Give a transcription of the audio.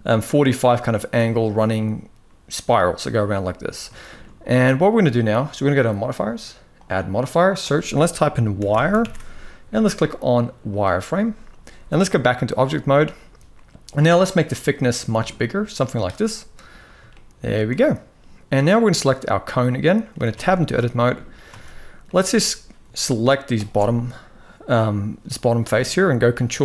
45 kind of angle running spirals that go around like this. And what we're going to do now is we're going to go to modifiers, add modifier, search, and let's type in wire, and let's click on wireframe. And let's go back into object mode. And now let's make the thickness much bigger, something like this. There we go. And now we're going to select our cone again. We're going to tab into edit mode. Let's just select these this bottom face here and go Control